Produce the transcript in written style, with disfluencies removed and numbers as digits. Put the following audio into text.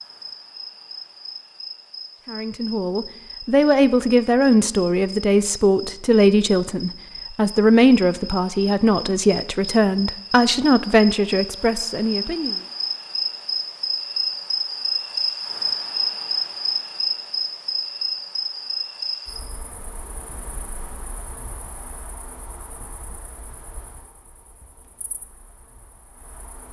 Harrington Hall, they were able to give their own story of the day's sport to Lady Chiltern, as the remainder of the party had not as yet returned. I should not venture to express any opinion.